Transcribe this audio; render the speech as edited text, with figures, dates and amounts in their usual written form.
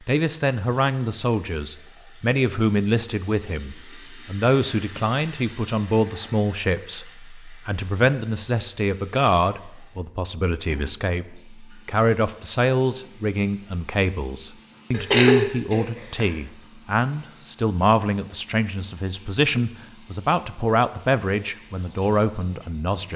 Davis then harangued the soldiers, many of whom enlisted with him, and those who declined he put on board the small ships, and to prevent the necessity of a guard, or the possibility of escape, carried off the sails, rigging, and cables. To do, he ordered tea, and, still marvelling at the strangeness of his position, was about to pour out the beverage when the door opened and Nozdrev